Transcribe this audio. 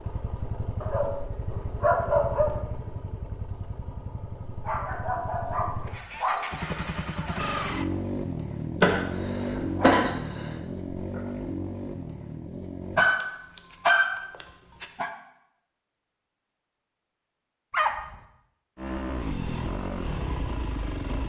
(no speech)